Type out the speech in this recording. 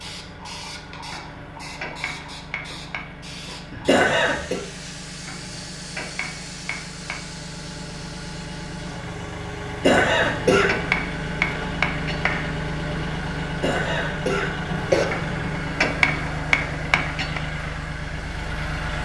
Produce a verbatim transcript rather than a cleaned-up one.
(no speech)